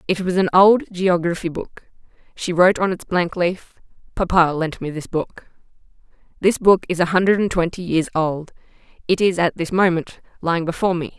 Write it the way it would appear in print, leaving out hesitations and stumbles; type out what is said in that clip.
It was an old geography book. She wrote on its blank leaf, "Papa lent me this book." This book is 120 years old. It is at this moment lying before me,